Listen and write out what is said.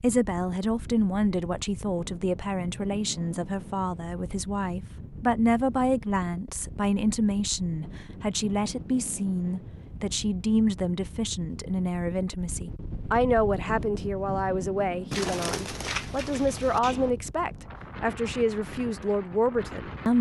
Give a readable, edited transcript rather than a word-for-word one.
Isabel had often wondered what she thought of the apparent relations of her father with his wife, but never by a glance, by an intimation, had she let it be seen that she deemed them deficient in an air of intimacy. "I know what happened here while I was away," he went on. "What does Mr. Osmond expect, after she has refused Lord Warburton?"